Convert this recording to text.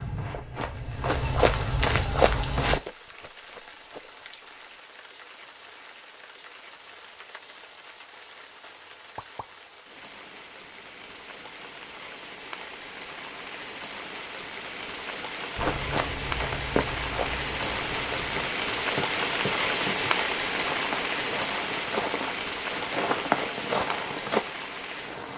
(no speech)